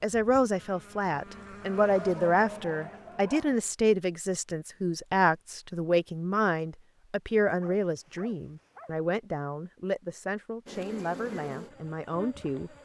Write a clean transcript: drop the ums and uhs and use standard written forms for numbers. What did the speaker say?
As I rose, I fell flat, and what I did thereafter, I did in a state of existence whose acts, to the waking mind, appear unreal as dream. I went down, lit the central chain lever lamp, and my own too,